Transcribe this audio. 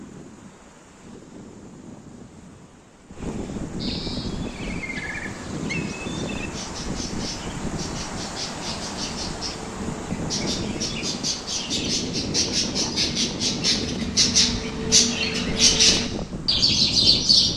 (no speech)